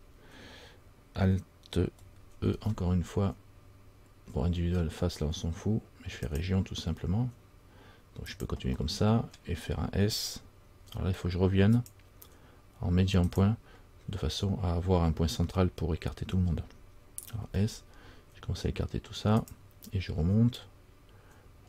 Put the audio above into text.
Alt E encore une fois. Pour individuel face là on s'en fout, mais je fais région tout simplement. Donc je peux continuer comme ça et faire un S. Alors là il faut que je revienne en médian point de façon à avoir un point central pour écarter tout le monde. Alors S, je commence à écarter tout ça et je remonte.